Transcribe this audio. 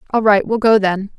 All right, we'll go then.